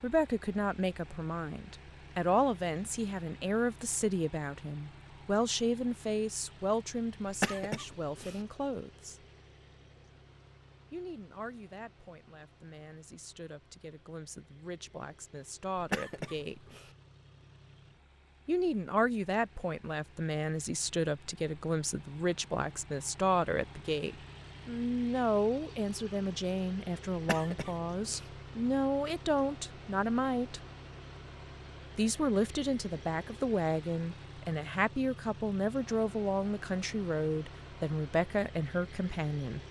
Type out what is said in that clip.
Rebecca could not make up her mind. At all events, he had an air of the city about him. Well-shaven face, well-trimmed mustache, well-fitting clothes. You needn't argue that point, laughed the man as he stood up to get a glimpse of the rich blacksmith's daughter at the gate. You needn't argue that point, laughed the man as he stood up to get a glimpse of the rich blacksmith's daughter at the gate. No, answered Emma Jane after a long pause. No, it don't. Not a mite. These were lifted into the back of the wagon, and a happier couple never drove along the country road than Rebecca and her companion.